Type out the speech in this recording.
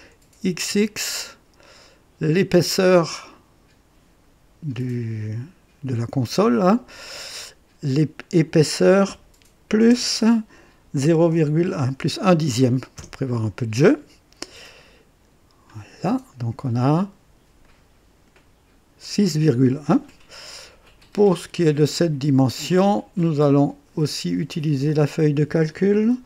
XX, l'épaisseur de la console, hein, l'épaisseur plus 0,1, plus 1 dixième, pour prévoir un peu de jeu. Voilà, donc on a 6,1. Pour ce qui est de cette dimension, nous allons aussi utiliser la feuille de calcul.